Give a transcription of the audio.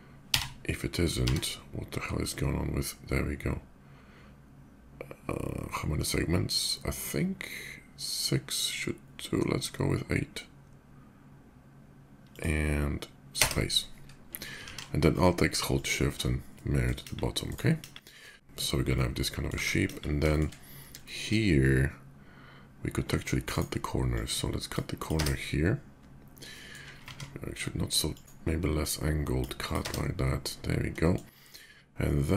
If it isn't, what the hell is going on with... There we go. How many segments? I think 6 should do. Let's go with 8. And space. And then Alt X, hold Shift and mirror to the bottom, okay? So we're gonna have this kind of a shape, and then here we could actually cut the corners. So let's cut the corner here. Actually not so, maybe less angled cut like that. There we go. And